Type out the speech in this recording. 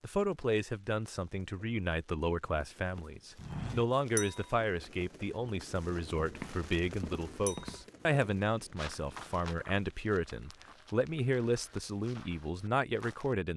The photoplays have done something to reunite the lower-class families. No longer is the fire escape the only summer resort for big and little folks. I have announced myself a farmer and a Puritan. Let me here list the saloon evils not yet recorded in